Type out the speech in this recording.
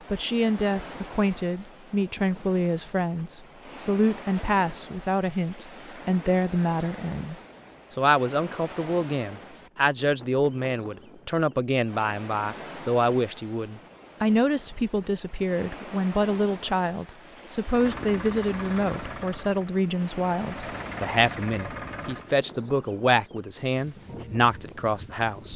But she and Death, acquainted, meet tranquilly as friends, salute and pass without a hint, and there the matter ends. So I was uncomfortable again. I judged the old man would turn up again by and by, though I wished he wouldn't. I noticed people disappeared when but a little child, supposed they visited remote or settled regions wild. For half a minute he fetched the book a whack with his hand and knocked it across the house.